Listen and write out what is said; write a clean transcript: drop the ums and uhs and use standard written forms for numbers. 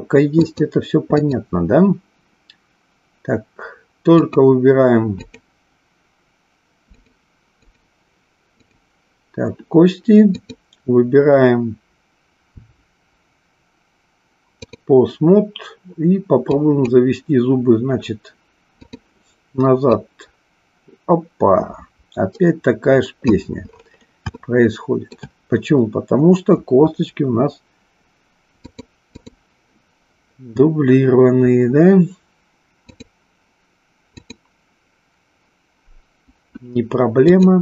Пока есть, это все понятно, да? Так, только выбираем. Так, кости. Выбираем POS-мод и попробуем завести зубы, значит, назад. Опа! Опять такая же песня происходит. Почему? Потому что косточки у нас дублированные, да? Не проблема.